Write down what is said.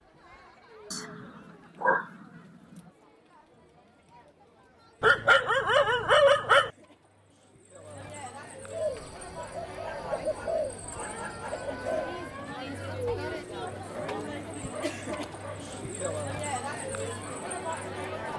(no speech)